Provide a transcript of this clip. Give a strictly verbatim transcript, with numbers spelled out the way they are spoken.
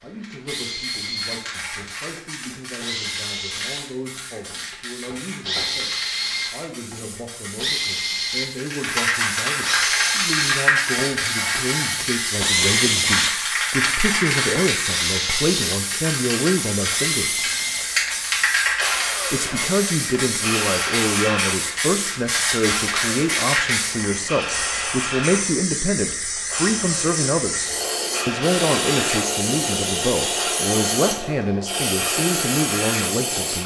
I used to look at people who liked it precisely because I was endowed with all those qualities to an unusual extent. I was in a buckle motorcycle, and they were gushing diamonds, leaning on gold to the king shaped like a raven's beak, with pictures of Aristotle like Plato on cameo rings on my fingers. It's because you didn't realize early on that it's first necessary to create options for yourself, which will make you independent, free from serving others. His right arm imitates the movement of a bow, while his left hand and his fingers seem to move along the length of the